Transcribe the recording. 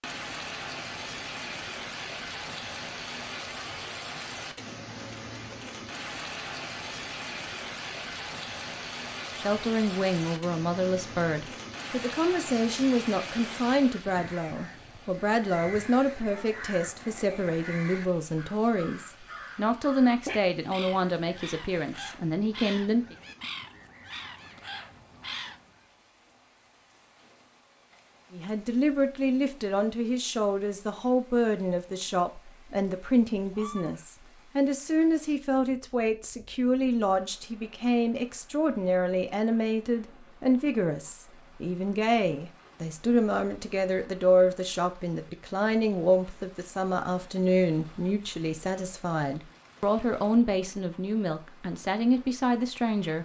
sheltering wing over a motherless bird. But the conversation was not confined to Bradlaugh, for Bradlaugh was not a perfect test for separating Liberals and Tories. Not till the next day did Onawandah make his appearance, and then he came limping. He had deliberately lifted onto his shoulders the whole burden of the shop and the printing business, and as soon as he felt its weight securely lodged he became extraordinarily animated and vigorous, even gay. They stood a moment together at the door of the shop in the declining warmth of the summer afternoon, mutually satisfied. Brought her own basin of new milk, and setting it beside the stranger,